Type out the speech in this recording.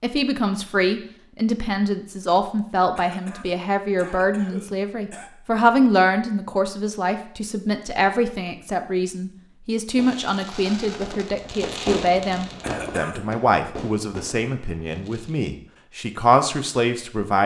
If he becomes free, independence is often felt by him to be a heavier burden than slavery. For having learned in the course of his life to submit to everything except reason, he is too much unacquainted with her dictates to obey them. Them to my wife, who was of the same opinion with me. She caused her slaves to provide